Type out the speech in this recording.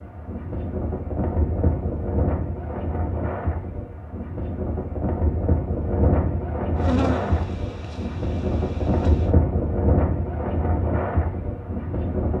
(no speech)